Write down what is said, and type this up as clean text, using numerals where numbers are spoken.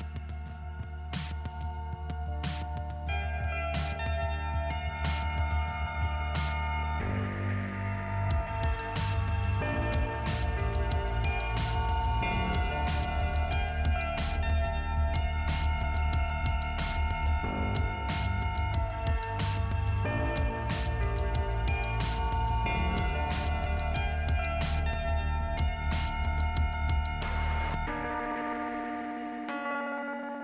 (no speech)